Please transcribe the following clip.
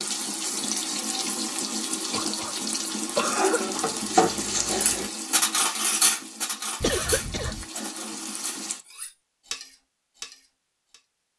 (no speech)